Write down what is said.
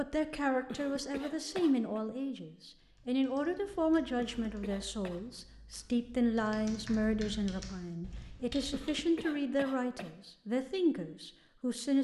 but their character was ever the same in all ages. And in order to form a judgment of their souls, steeped in lies, murders, and rapine, it is sufficient to read their writers, their thinkers, whose